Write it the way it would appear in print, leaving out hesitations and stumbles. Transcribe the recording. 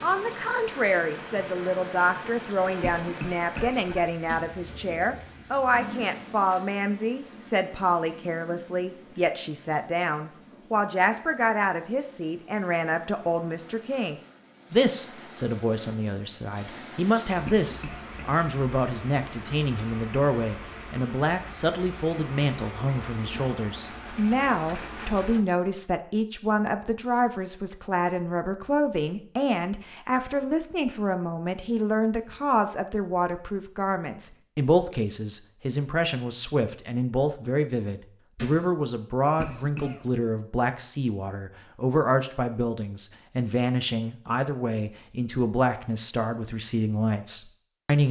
On the contrary, said the little doctor, throwing down his napkin and getting out of his chair. Oh, I can't fall, Mamsie, said Polly carelessly, yet she sat down, while Jasper got out of his seat and ran up to old Mr. King. This, said a voice on the other side. He must have this. Arms were about his neck, detaining him in the doorway, and a black, subtly folded mantle hung from his shoulders. Now, Toby noticed that each one of the drivers was clad in rubber clothing, and, after listening for a moment, he learned the cause of their waterproof garments. In both cases, his impression was swift and in both very vivid. The river was a broad, wrinkled glitter of black sea-water, overarched by buildings, and vanishing, either way, into a blackness starred with receding lights.